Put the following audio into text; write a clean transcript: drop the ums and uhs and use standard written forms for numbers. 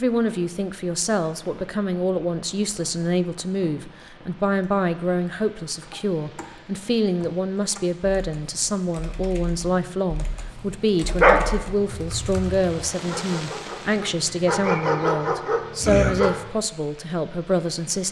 Every one of you think for yourselves what becoming all at once useless and unable to move, and by and by growing hopeless of cure, and feeling that one must be a burden to someone all one's life long, would be to an active, wilful, strong girl of 17, anxious to get on in the world, so as if possible to help her brothers and sisters.